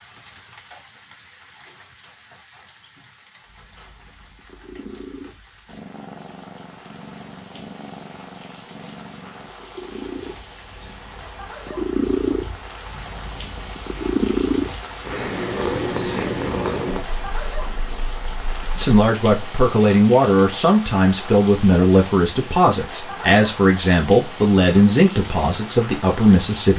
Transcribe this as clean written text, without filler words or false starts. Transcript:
In large black percolating water are sometimes filled with metalliferous deposits, as for example the lead and zinc deposits of the upper Mississippi